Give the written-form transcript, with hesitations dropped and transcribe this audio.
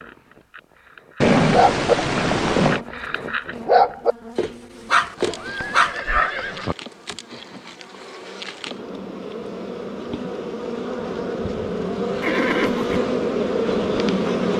(no speech)